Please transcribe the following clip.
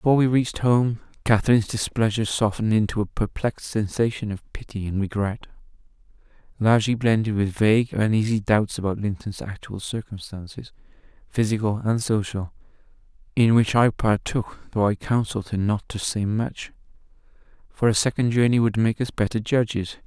Before we reached home, Catherine's displeasure softened into a perplexed sensation of pity and regret, largely blended with vague, uneasy doubts about Linton's actual circumstances, physical and social, in which I partook, though I counselled her not to say much, for a second journey would make us better judges,